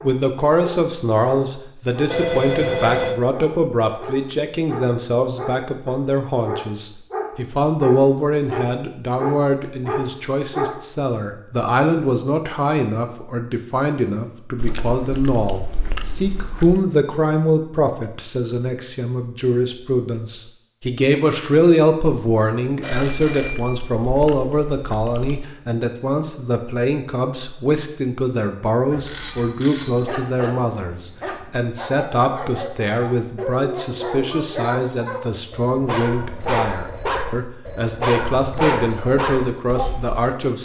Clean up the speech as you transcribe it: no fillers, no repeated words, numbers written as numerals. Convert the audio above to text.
With the chorus of snarls, the disappointed pack brought up abruptly, checking themselves back upon their haunches. He found the wolverine head downward in his choicest cellar. The island was not high enough or defined enough to be called a knoll. Seek whom the crime will profit, says an axiom of jurisprudence. He gave a shrill yelp of warning, answered at once from all over the colony, and at once the playing cubs whisked into their burrows or drew close to their mothers, and set up to stare with bright suspicious eyes at the strong-winged flyer, as they clustered and hurtled across the arch of